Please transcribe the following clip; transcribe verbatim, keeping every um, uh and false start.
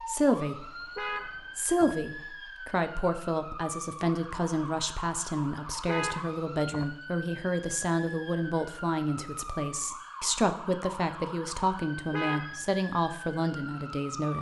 Sylvie! Sylvie! cried poor Philip as his offended cousin rushed past him and upstairs to her little bedroom, where he heard the sound of the wooden bolt flying into its place, struck with the fact that he was talking to a man setting off for London at a day's notice.